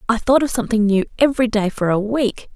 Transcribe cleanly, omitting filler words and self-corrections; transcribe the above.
I thought of something new every day for a week.